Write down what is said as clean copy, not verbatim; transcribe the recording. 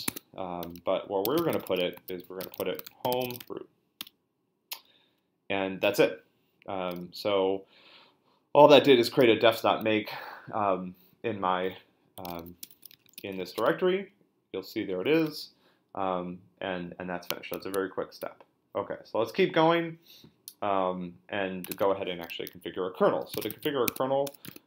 But where we're going to put it is we're going to put it home root. And that's it. So all that did is create a defs.make in this directory. You'll see there it is. And that's finished. That's a very quick step. Okay, so let's keep going and go ahead and actually configure a kernel. So to configure a kernel,